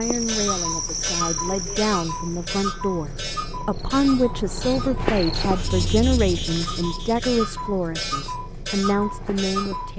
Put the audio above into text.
iron railing at the side led down from the front door, upon which a silver plate had for generations in decorous flourishes announced the name of